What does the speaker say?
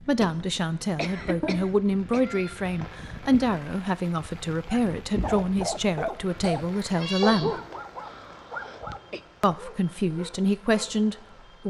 Madame de Chantelle had broken her wooden embroidery frame, and Darrow, having offered to repair it, had drawn his chair up to a table that held a lamp. Off, confused, and he questioned,